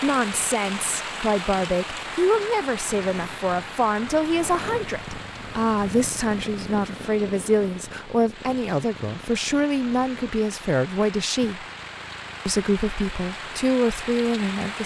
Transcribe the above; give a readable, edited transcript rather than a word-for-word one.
"Nonsense!" cried Barbaik. "He will never save enough for a farm till he is 100. Ah, this time she was not afraid of Azilians or of any other girl, for surely none could be as fair and white as she. There was a group of people, 2 or 3 women at the